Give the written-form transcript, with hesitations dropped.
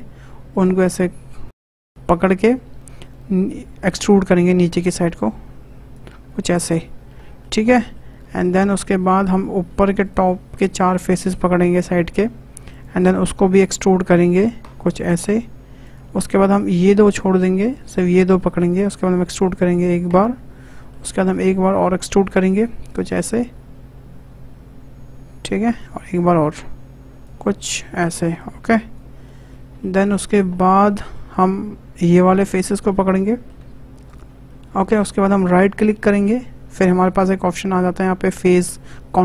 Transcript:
उनको ऐसे पकड़ के एक्सट्रूड करेंगे नीचे की साइड को कुछ ऐसे, ठीक है। एंड देन उसके बाद हम ऊपर के टॉप के 4 फेसेस पकड़ेंगे साइड के, एंड देन उसको भी एक्सट्रूड करेंगे कुछ ऐसे। उसके बाद हम ये 2 छोड़ देंगे, सिर्फ ये 2 पकड़ेंगे। उसके बाद हम एक्सट्रूड करेंगे एक बार, उसके बाद हम एक बार और एक्सट्रूड करेंगे कुछ ऐसे, ठीक है, और एक बार और कुछ ऐसे, ओके। देन उसके बाद हम ये वाले फेसेस को पकड़ेंगे, ओके। उसके बाद हम राइट क्लिक करेंगे, फिर हमारे पास एक ऑप्शन आ जाता है यहाँ पे फेस